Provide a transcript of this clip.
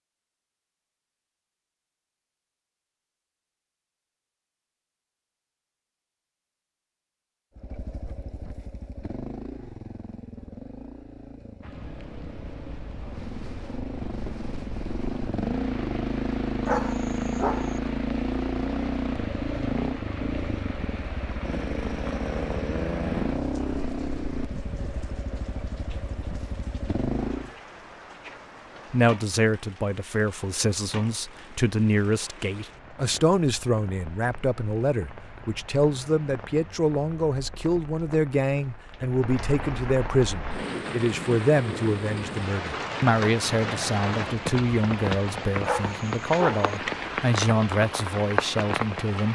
Now deserted by the fearful citizens, to the nearest gate. A stone is thrown in, wrapped up in a letter, which tells them that Pietro Longo has killed one of their gang and will be taken to their prison. It is for them to avenge the murder. Marius heard the sound of the two young girls barefooted in the corridor, and Jondrette's voice shouting to them,